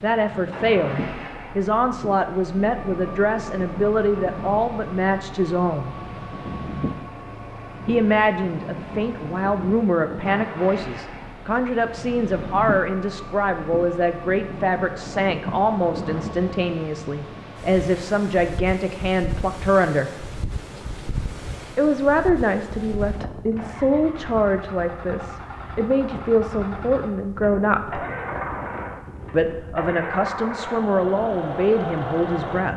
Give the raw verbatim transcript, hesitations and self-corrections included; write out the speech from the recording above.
That effort failed. His onslaught was met with address and ability that all but matched his own. He imagined a faint, wild rumor of panicked voices, conjured up scenes of horror indescribable as that great fabric sank almost instantaneously, as if some gigantic hand plucked her under. It was rather nice to be left in sole charge like this. It made you feel so important and grown up. But of an accustomed swimmer alone bade him hold his breath.